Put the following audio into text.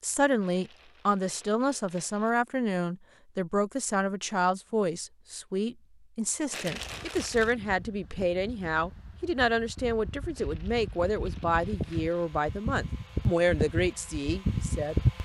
Suddenly, on the stillness of the summer afternoon, there broke the sound of a child's voice, sweet, insistent. If the servant had to be paid anyhow, he did not understand what difference it would make whether it was by the year or by the month. "Somewhere in the great sea," he said.